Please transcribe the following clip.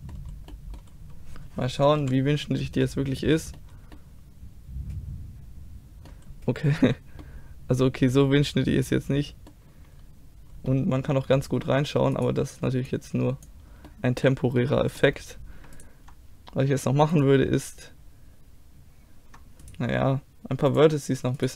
Mal schauen, wie windschnittig die jetzt wirklich ist. Okay. Also okay, so windschnittig ist jetzt nicht. Und man kann auch ganz gut reinschauen, aber das ist natürlich jetzt nur ein temporärer Effekt. Was ich jetzt noch machen würde, ist, naja, ein paar Vertices noch ein bisschen